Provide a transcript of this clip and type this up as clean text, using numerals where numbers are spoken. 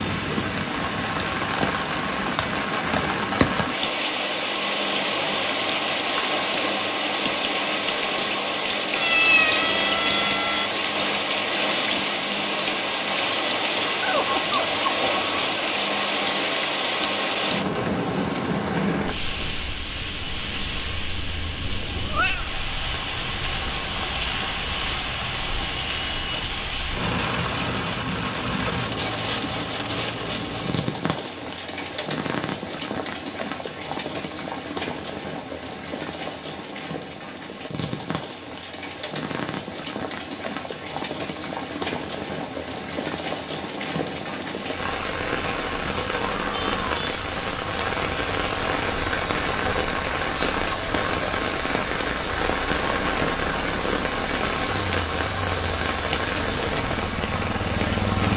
(no speech)